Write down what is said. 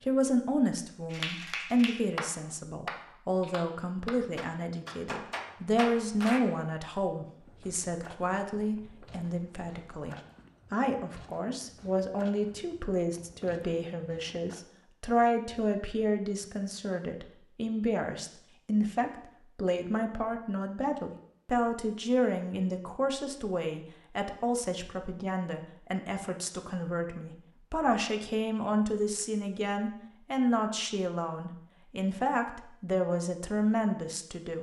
She was an honest woman and very sensible, although completely uneducated. "There is no one at home," he said quietly and emphatically. I, of course, was only too pleased to obey her wishes, tried to appear disconcerted, embarrassed, in fact, played my part not badly, fell to jeering in the coarsest way at all such propaganda and efforts to convert me. Parasha came onto the scene again, and not she alone. In fact, there was a tremendous to-do.